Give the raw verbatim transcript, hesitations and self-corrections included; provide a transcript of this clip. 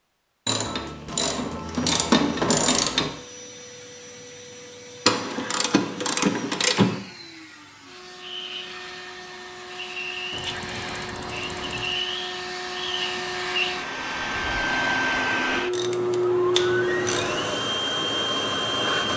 (no speech)